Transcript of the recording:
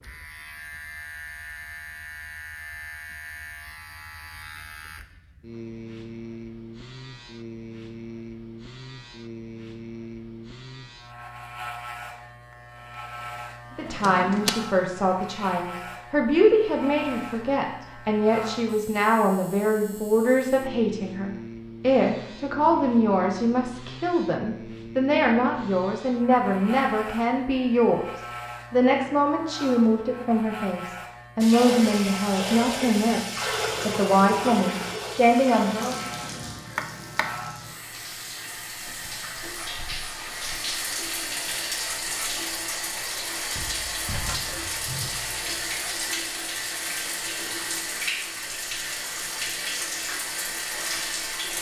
The time when she first saw the child, her beauty had made her forget, and yet she was now on the very borders of hating her. If, to call them yours, you must kill them, then they are not yours and never, never can be yours. The next moment she removed it from her face, and Rosamond beheld not her nurse, but the wise woman standing on her.